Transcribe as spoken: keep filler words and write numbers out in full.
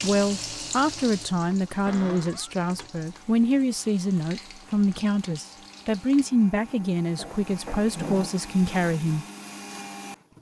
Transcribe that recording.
Well, after a time the Cardinal is at Strasbourg when he receives a note from the Countess that brings him back again as quick as post horses can carry him.